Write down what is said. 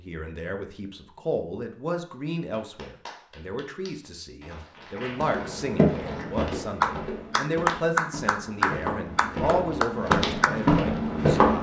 Here and there, with heaps of coal, it was green elsewhere, and there were trees to see, and there were larks singing, although it was Sunday, and there were pleasant scents in the air, and all was overarched by a bright blue sky.